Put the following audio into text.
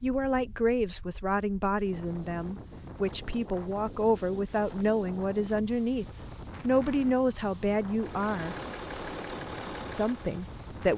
You are like graves with rotting bodies in them, which people walk over without knowing what is underneath. Nobody knows how bad you are. Something that